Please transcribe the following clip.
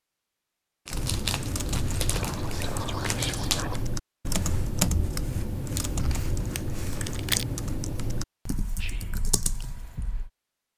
(no speech)